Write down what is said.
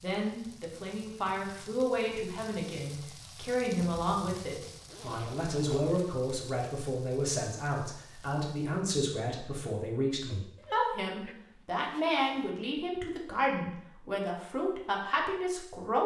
Then the flaming fire flew away to heaven again, carrying him along with it. My letters were, of course, read before they were sent out, and the answers read before they reached me. Love him. That man would lead him to the garden, where the fruit of happiness grows.